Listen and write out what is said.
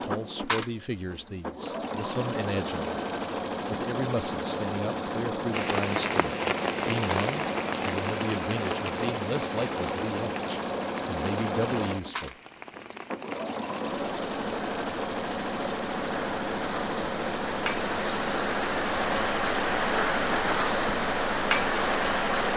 All swarthy figures these, lissome and agile, with every muscle standing out clear through the brown skin. Being young, they will have the advantage of being less likely to be watched, and may be doubly useful.